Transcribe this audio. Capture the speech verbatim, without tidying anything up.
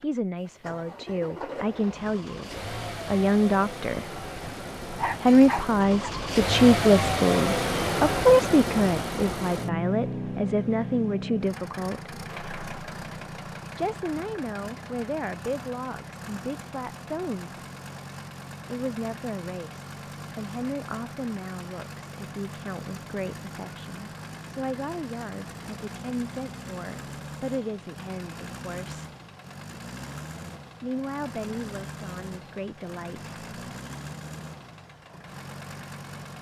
He's a nice fellow too, I can tell you. A young doctor. Henry paused to chew blissfully. Of course we could, replied Violet, as if nothing were too difficult. Jess and I know where there are big logs and big flat stones. It was never a race, but Henry often now looks at the account with great affection. So I got a yard at the ten cent store, but it isn't hens, of course. Meanwhile, Benny looked on with great delight.